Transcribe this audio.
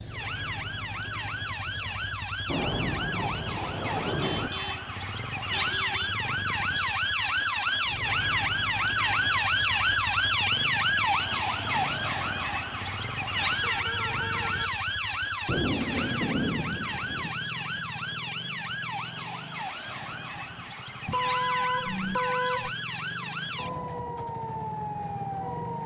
(no speech)